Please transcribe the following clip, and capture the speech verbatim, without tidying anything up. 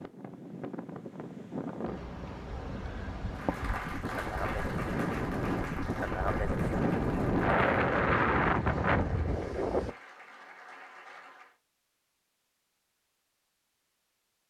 (no speech)